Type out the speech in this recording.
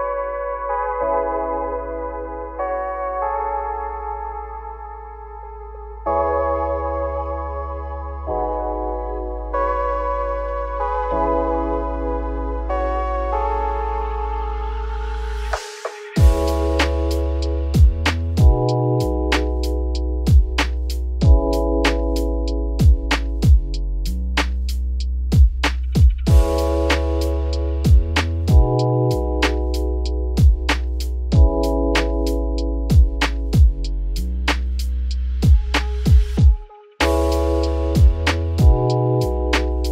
(no speech)